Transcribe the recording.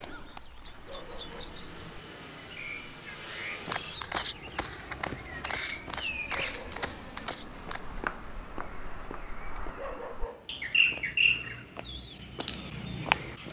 (no speech)